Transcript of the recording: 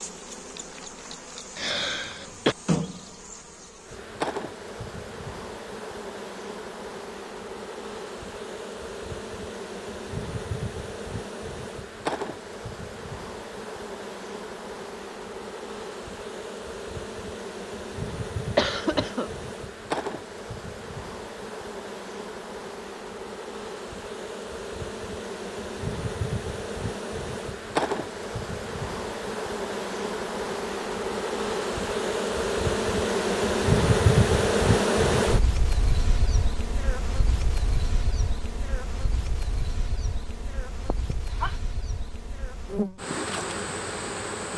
(no speech)